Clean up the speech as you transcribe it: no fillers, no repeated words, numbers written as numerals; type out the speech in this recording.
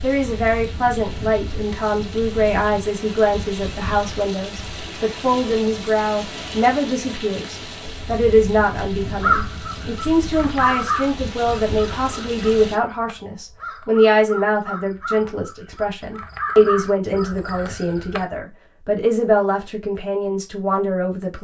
There is a very pleasant light in Tom's blue-gray eyes as he glances at the house windows, but fold in his brow never disappears. That it is not unbecoming. It seems to imply a strength of will that may possibly be without harshness, when the eyes and mouth have their gentlest expression. The ladies went into the Colosseum together, but Isabel left her companions to wander over the